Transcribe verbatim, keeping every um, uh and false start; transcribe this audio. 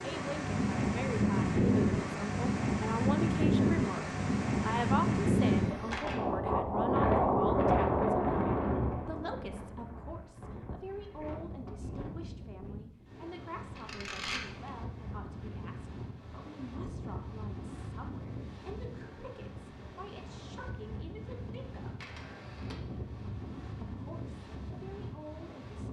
Abe Lincoln had a very high opinion of his uncle, and on one occasion remarked, "I have often said that Uncle Lord had run off with all the Taplings of the family. The Locusts, of course, a very old and distinguished family, and the Grasshoppers are pretty well and ought to be asked, but we must draw a line somewhere. And the Crickets, why, it's shocking even to think of."